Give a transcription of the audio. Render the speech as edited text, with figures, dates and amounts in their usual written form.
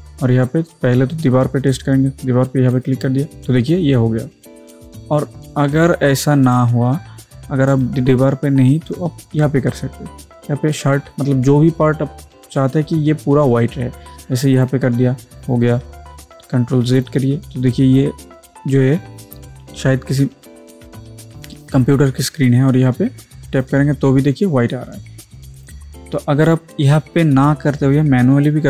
और यहाँ पे पहले तो दीवार पे टेस्ट करेंगे, दीवार पे यहाँ पे क्लिक कर दिया तो देखिए ये हो गया। और अगर ऐसा ना हुआ, अगर आप दीवार पे नहीं तो आप यहाँ पे कर सकते हैं। यहाँ पे शर्ट मतलब जो भी पार्ट आप चाहते हैं कि ये पूरा वाइट रहे, जैसे यहाँ पे कर दिया हो गया। Ctrl+Z करिए तो देखिए ये जो है शायद किसी कंप्यूटर की स्क्रीन है और यहाँ पे टैप करेंगे तो भी देखिए वाइट आ रहा है। तो अगर आप यहाँ पे ना करते हुए मैनुअली भी